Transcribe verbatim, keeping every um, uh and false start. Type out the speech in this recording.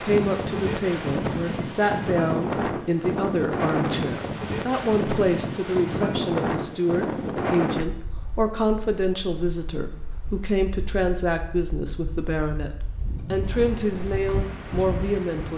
came up to the table where he sat down in the other armchair, that one placed for the reception of the steward, agent, or confidential visitor who came to transact business with the baronet, and trimmed his nails more vehemently